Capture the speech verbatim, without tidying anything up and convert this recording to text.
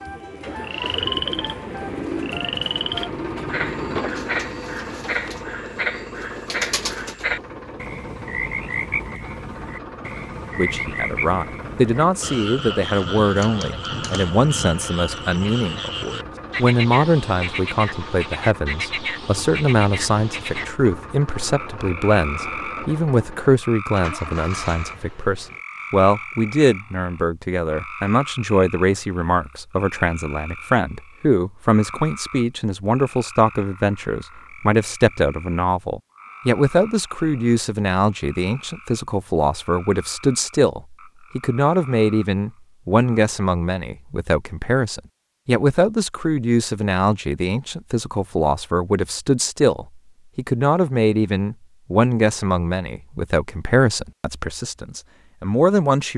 which he had arrived. They did not see that they had a word only, and in one sense the most unmeaning of words. When in modern times we contemplate the heavens, a certain amount of scientific truth imperceptibly blends, even with a cursory glance of an unscientific person. Well, we did Nuremberg together, and much enjoyed the racy remarks of our transatlantic friend, who, from his quaint speech and his wonderful stock of adventures, might have stepped out of a novel. Yet without this crude use of analogy, the ancient physical philosopher would have stood still. He could not have made even one guess among many without comparison. Yet without this crude use of analogy, the ancient physical philosopher would have stood still. He could not have made even one guess among many without comparison. That's persistence. And more than once she